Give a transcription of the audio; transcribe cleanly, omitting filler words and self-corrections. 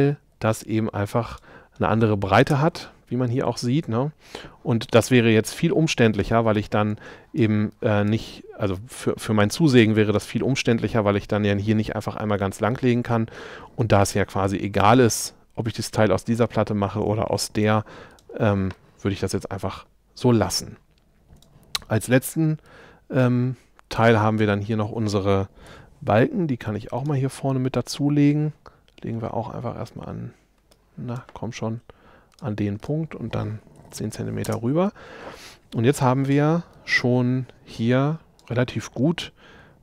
das eben einfach eine andere Breite hat, wie man hier auch sieht, ne? Und das wäre jetzt viel umständlicher, weil ich dann eben nicht, also für mein Zusägen wäre das viel umständlicher, weil ich dann ja hier nicht einfach einmal ganz lang legen kann. Und da es ja quasi egal ist, ob ich das Teil aus dieser Platte mache oder aus der, würde ich das jetzt einfach so lassen. Als letzten Teil haben wir dann hier noch unsere Balken, die kann ich auch mal hier vorne mit dazulegen. Legen wir auch einfach erstmal an, na komm schon, an den Punkt und dann 10 cm rüber. Und jetzt haben wir schon hier relativ gut